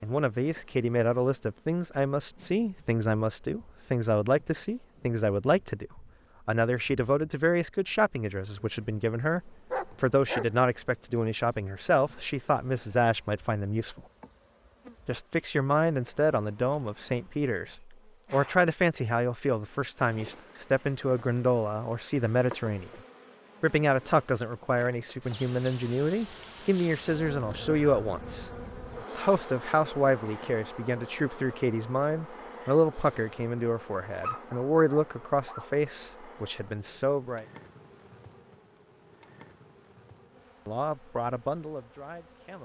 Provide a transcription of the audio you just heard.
In one of these, Katie made out a list of things I must see, things I must do, things I would like to see, things I would like to do. Another she devoted to various good shopping addresses which had been given her, for though she did not expect to do any shopping herself, she thought Mrs. Ashe might find them useful. Just fix your mind instead on the dome of St. Peter's, or try to fancy how you'll feel the first time you step into a gondola or see the Mediterranean. Ripping out a tuck doesn't require any superhuman ingenuity. Give me your scissors and I'll show you at once. A host of housewifely cares began to troop through Katie's mind, and a little pucker came into her forehead, and a worried look across the face which had been so bright. Law brought a bundle of dried camel